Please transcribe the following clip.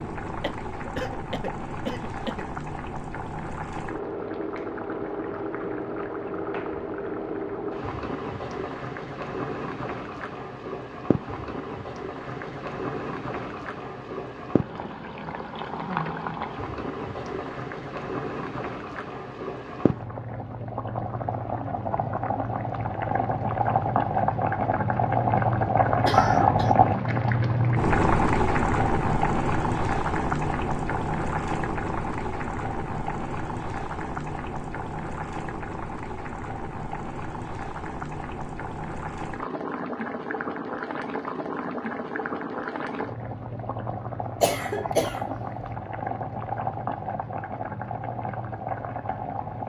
(no speech)